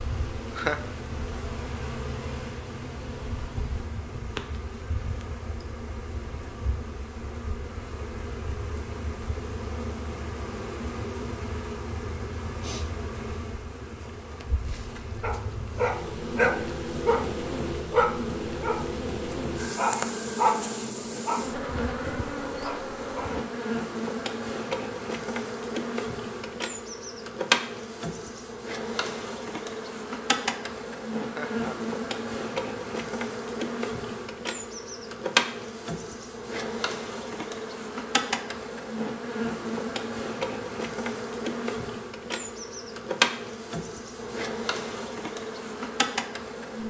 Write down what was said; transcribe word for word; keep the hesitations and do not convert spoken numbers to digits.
(no speech)